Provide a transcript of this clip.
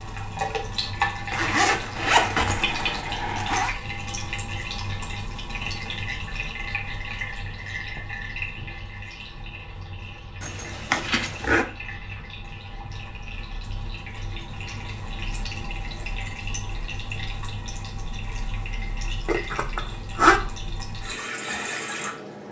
(no speech)